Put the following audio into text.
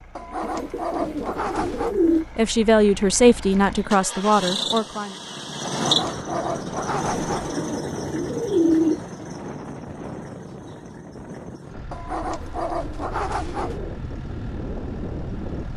if she valued her safety not to cross the water or climb it.